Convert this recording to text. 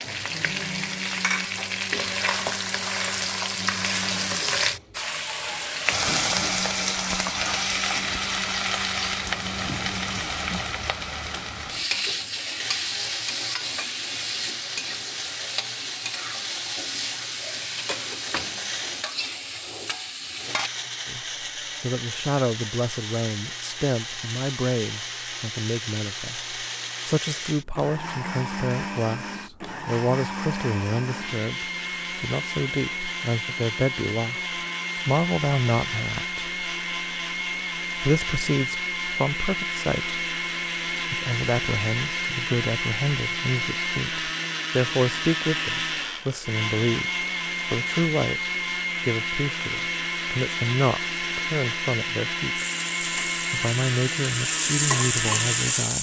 So that the shadow of the blessed realm stamps in my brain I can make manifest, such as through polished and transparent glass, where waters crystalline and undisturbed, but not so deep as that their bed be lost. Marvel thou not thereat, for this proceeds from perfect sight, which as it apprehends, the good apprehended moves its feet. Therefore speak with them, listen and believe, for the true light giveth peace to them, permits them not to turn from it their feet. For by my nature am exceeding mutable as they die.